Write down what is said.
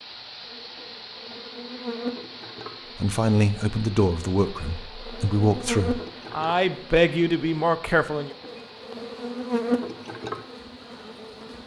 And finally opened the door of the workroom, and we walked through. I beg you to be more careful in your...